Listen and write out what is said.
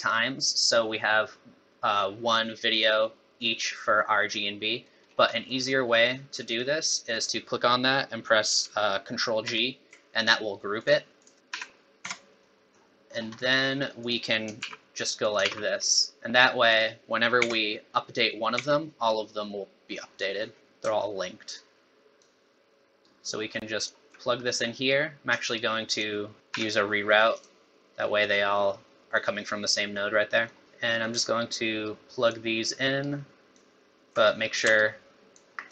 times, so we have one video each for R, G, and B. But an easier way to do this is to click on that and press Control G, and that will group it. And then we can just go like this. And that way, whenever we update one of them, all of them will be updated. They're all linked. So we can just plug this in here. I'm actually going to use a reroute. That way they all are coming from the same node right there. And I'm just going to plug these in, but make sure